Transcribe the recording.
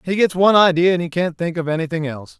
He gets one idea and he can't think of anything else.